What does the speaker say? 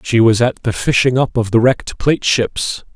She was at the fishing up of the wrecked plate ships.